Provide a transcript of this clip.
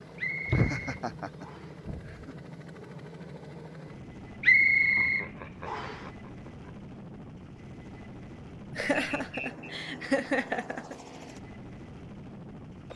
(no speech)